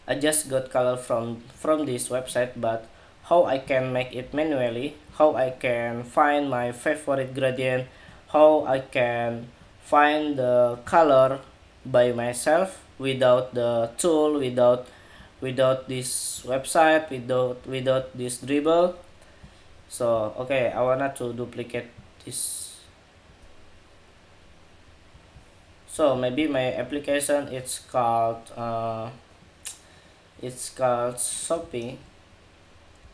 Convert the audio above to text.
I just got color from this website, but how I can make it manually, how I can find my favorite gradient, how I can find the color by myself without the tool, without this website, without this dribble. So okay, I wanna to duplicate this. So maybe my application it's called Shopee.